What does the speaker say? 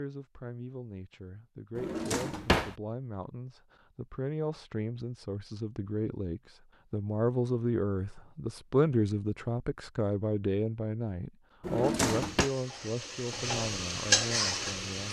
of primeval nature, the great forests and sublime mountains, the perennial streams and sources of the great lakes, the marvels of the earth, the splendors of the tropic sky by day and by night, all terrestrial and celestial phenomena are manifest in reality.